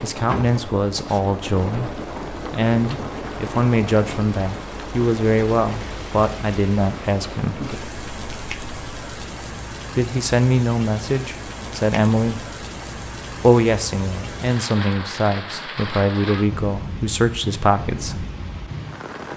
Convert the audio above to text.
His countenance was all joy, and, if one may judge from that, he was very well, but I did not ask him. "Did he send me no message?" said Emily. "Oh yes, Signor, and something besides," replied Ludovico, who searched his pockets.